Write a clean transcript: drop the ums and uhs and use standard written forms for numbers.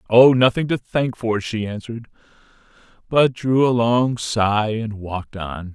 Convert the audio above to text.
"Oh, nothing to thank for," she answered, but drew a long sigh and walked on.